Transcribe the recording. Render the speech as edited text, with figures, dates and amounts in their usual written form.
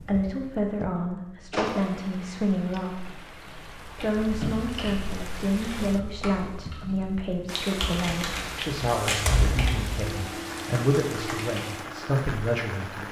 A little further on, a street lantern is swinging aloft, throwing a small circle of dim yellowish light on the unpaved street below. This hour is the evening came, and with it was the rain, stumping leisurely